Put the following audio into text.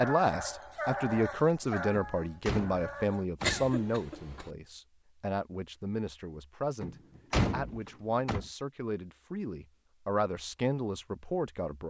At last, after the occurrence of a dinner party given by a family of some note in the place, and at which the minister was present, and at which wine was circulated freely, a rather scandalous report got abroad